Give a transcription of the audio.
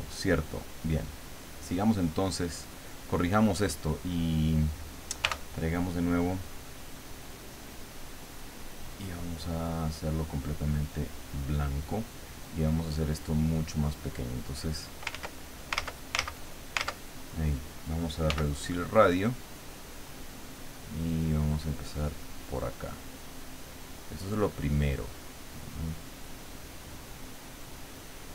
¿cierto? Bien, sigamos entonces, corrijamos esto y traigamos de nuevo y vamos a hacerlo completamente blanco y vamos a hacer esto mucho más pequeño. Entonces ahí vamos a reducir el radio y vamos a empezar por acá. Esto es lo primero.